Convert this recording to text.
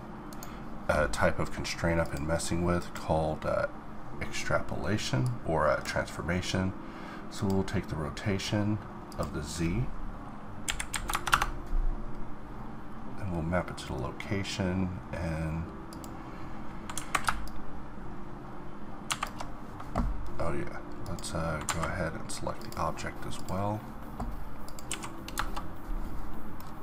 a type of constraint I've been messing with called extrapolation or transformation. So we'll take the rotation of the Z and we'll map it to the location, and oh yeah, let's go ahead and select the object as well.